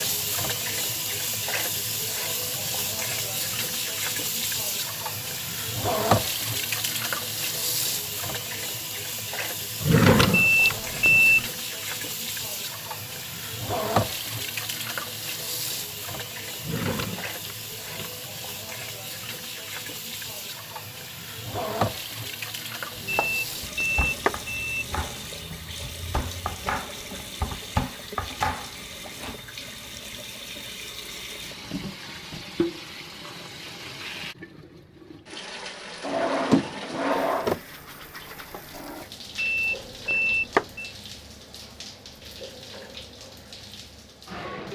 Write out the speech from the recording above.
(no speech)